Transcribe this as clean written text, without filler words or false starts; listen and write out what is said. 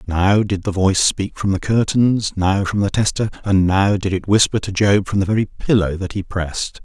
Now did the voice speak from the curtains, now from the tester, and now did it whisper to Job from the very pillow that he pressed.